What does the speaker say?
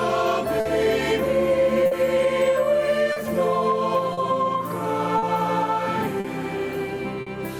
(no speech)